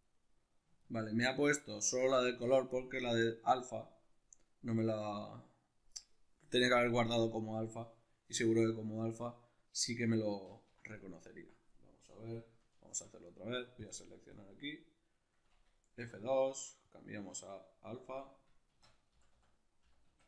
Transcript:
Vale, me ha puesto solo la del color porque la del alfa no me la... Tenía que haber guardado como alfa y seguro que como alfa sí que me lo reconocería. Vamos a ver, vamos a hacerlo otra vez. Voy a seleccionar aquí F2, cambiamos a alfa